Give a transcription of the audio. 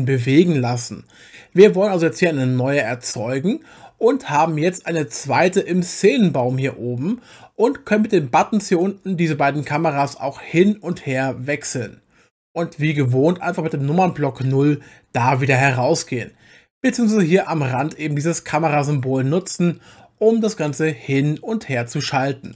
bewegen lassen. Wir wollen also jetzt hier eine neue erzeugen und haben jetzt eine zweite im Szenenbaum hier oben und können mit den Buttons hier unten diese beiden Kameras auch hin und her wechseln. Und wie gewohnt einfach mit dem Nummernblock 0 da wieder herausgehen. Beziehungsweise hier am Rand eben dieses Kamerasymbol nutzen, um das Ganze hin und her zu schalten.